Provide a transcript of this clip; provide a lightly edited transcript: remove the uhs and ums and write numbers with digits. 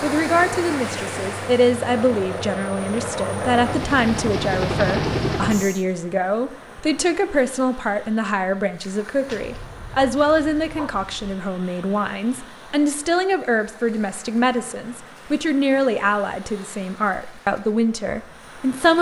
With regard to the mistresses, it is, I believe, generally understood that at the time to which I refer, 100 years ago, they took a personal part in the higher branches of cookery, as well as in the concoction of homemade wines, and distilling of herbs for domestic medicines, which are nearly allied to the same art, throughout the winter. In some